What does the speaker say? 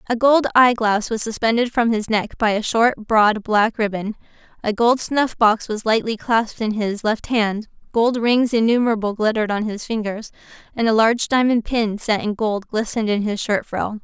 A gold eyeglass was suspended from his neck by a short, broad black ribbon. A gold snuff-box was lightly clasped in his left hand. Gold rings innumerable glittered on his fingers, and a large diamond pin set in gold glistened in his shirt frill.